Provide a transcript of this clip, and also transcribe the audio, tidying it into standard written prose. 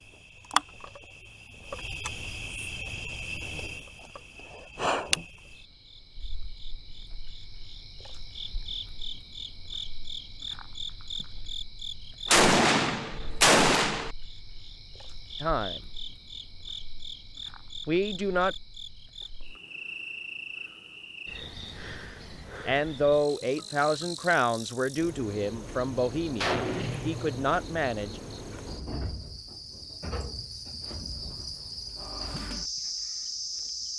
Time. We do not. And though 8,000 crowns were due to him from Bohemia, he could not manage.